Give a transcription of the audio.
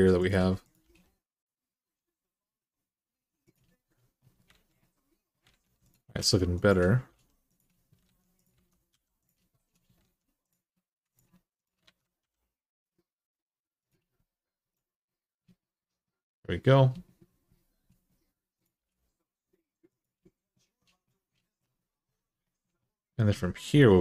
here that we have. It's looking better. There we go. And then from here,